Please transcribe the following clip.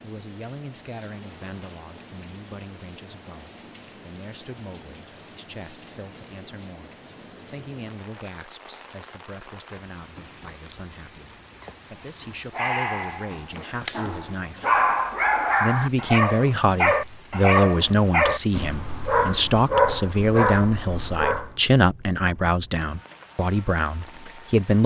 There was a yelling and scattering of Bandalog in the new budding branches above. Then there stood Mowgli, his chest filled to answer more, sinking in little gasps as the breath was driven out of it by this unhappy. At this he shook all over with rage and half drew his knife. Then he became very haughty, though there was no one to see him, and stalked severely down the hillside, chin up and eyebrows down, body brown. He had been